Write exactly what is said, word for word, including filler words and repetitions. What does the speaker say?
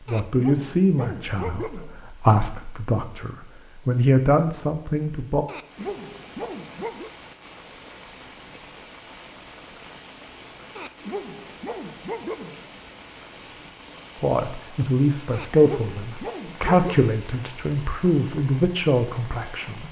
"What do you see, my child?" asked the doctor, when he had done something to Bob. For it leads by skillful men, calculated to improve individual complexion.